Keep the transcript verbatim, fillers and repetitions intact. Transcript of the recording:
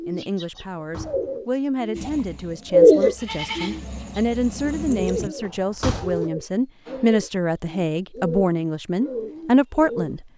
in the English powers, William had attended to his Chancellor's suggestion and had inserted the names of Sir Joseph Williamson, minister at The Hague, a born Englishman, and of Portland,